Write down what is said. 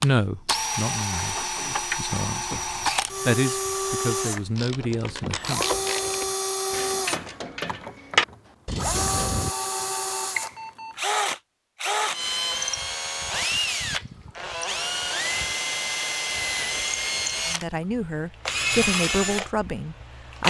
No, not now, is no answer. That is, because there was nobody else in the house. That I knew her, giving a burbled rubbing.